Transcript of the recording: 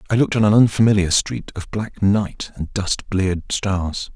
I looked on an unfamiliar street of black night and dust-bleared stars.